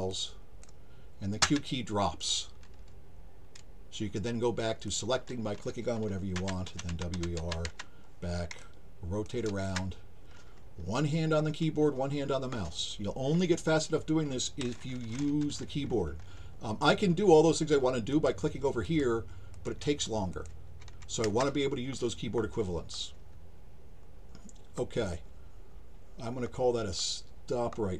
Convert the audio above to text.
and the Q key drops. So you could then go back to selecting by clicking on whatever you want, and then WER, back, rotate around. One hand on the keyboard, one hand on the mouse. You'll only get fast enough doing this if you use the keyboard. I can do all those things I want to do by clicking over here, but it takes longer. So I want to be able to use those keyboard equivalents. Okay, I'm going to call that a stop right